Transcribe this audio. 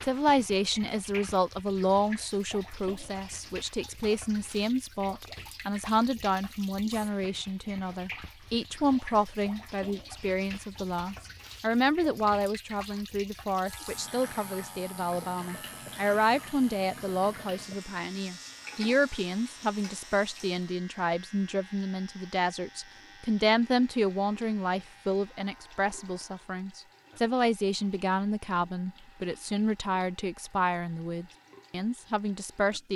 Civilization is the result of a long social process which takes place in the same spot and is handed down from one generation to another, each one profiting by the experience of the last. I remember that while I was travelling through the forests which still cover the state of Alabama, I arrived one day at the log house of a pioneer. The Europeans, having dispersed the Indian tribes and driven them into the deserts, condemned them to a wandering life full of inexpressible sufferings. Civilization began in the cabin, but it soon retired to expire in the woods. Having dispersed the